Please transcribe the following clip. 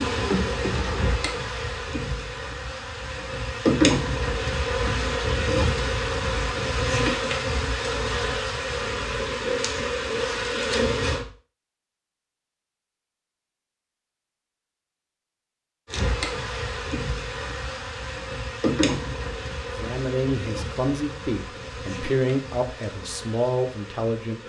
Examining his clumsy feet and peering up at his small, intelligent